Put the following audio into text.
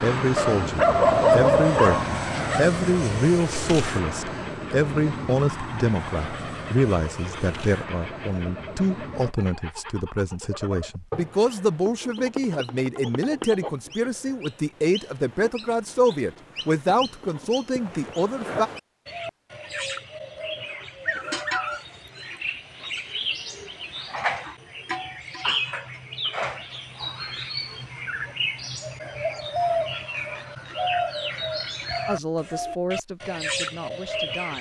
every soldier, every worker, every real socialist, every honest Democrat realizes that there are only two alternatives to the present situation. Because the Bolsheviki have made a military conspiracy with the aid of the Petrograd Soviet without consulting the other Muzzle of this forest of guns did not wish to die.